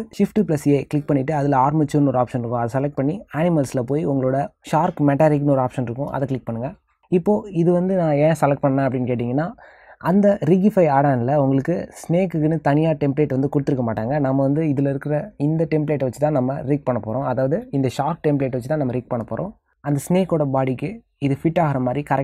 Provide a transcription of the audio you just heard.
Shift+A click பண்ணிவிட்டு அதில் ஆர்மேச்சர்னு ஒரு ஆப்ஷன் இருக்கும். அதை செலக்ட் பண்ணி அனிமல்ஸில் போய் உங்களோட ஷார்க் மெட்டாரிக்னு ஒரு ஆப்ஷன் இருக்கும், அதை கிளிக் பண்ணுங்கள். இப்போது இது வந்து நான் ஏன் செலக்ட் பண்ணேன் அப்படின்னு கேட்டிங்கன்னா, அந்த Rigify ஆடானில் உங்களுக்கு ஸ்னேக்குன்னு தனியாக டெம்ப்ளேட் வந்து கொடுத்துருக்க மாட்டாங்க. நம்ம வந்து இதில் இருக்கிற இந்த டெம்ப்ளேட்டை வச்சு தான் நம்ம ரிக் பண்ண போகிறோம். அதாவது இந்த ஷார்க் டெம்ப்ளேட் வச்சு தான் நம்ம ரிக் பண்ண போகிறோம். அந்த ஸ்னேக்கோட பாடிக்கு இது ஃபிட் ஆகிற மாதிரி